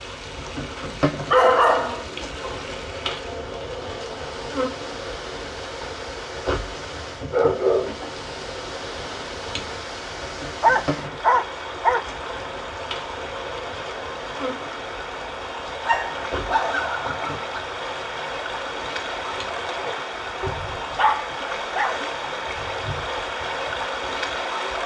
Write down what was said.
(no speech)